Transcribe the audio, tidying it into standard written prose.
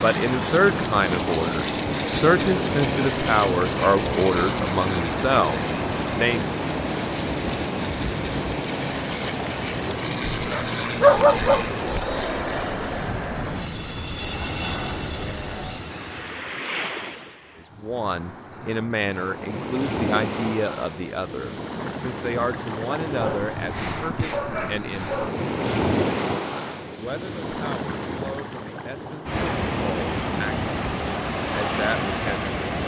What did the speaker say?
But in the third kind of order, certain sensitive powers are ordered among themselves, namely, one in a manner includes the idea of the other, since they are to one another as perfect and imperfect. Whether the powers flow from the essence of the soul, actually, as that which has been